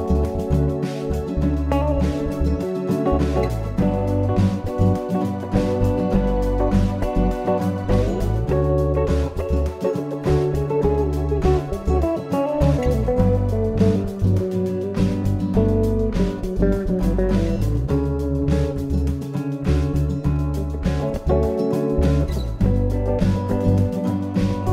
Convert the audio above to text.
(no speech)